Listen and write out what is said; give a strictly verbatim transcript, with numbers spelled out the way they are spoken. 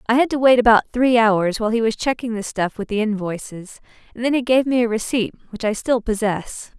I had to wait about three hours while he was checking the stuff with the invoices, and then he gave me a receipt, which I still possess.